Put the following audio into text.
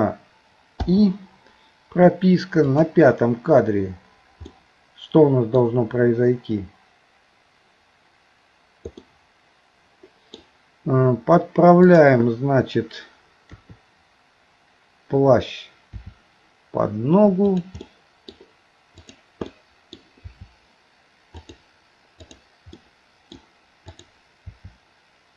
И прописка на 5-м кадре. Что у нас должно произойти? Подправляем, значит, плащ под ногу.